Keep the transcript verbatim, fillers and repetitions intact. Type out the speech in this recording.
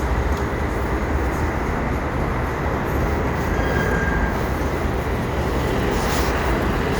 (no speech)